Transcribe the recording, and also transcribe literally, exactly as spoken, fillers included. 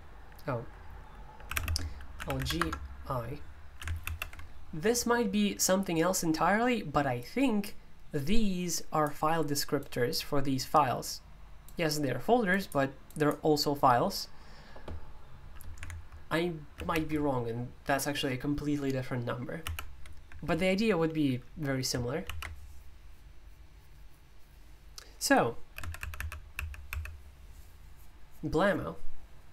Oh. Oh, G I. This might be something else entirely, but I think these are file descriptors for these files. Yes, they're folders, but they're also files. I might be wrong, and that's actually a completely different number. But the idea would be very similar. So, blammo.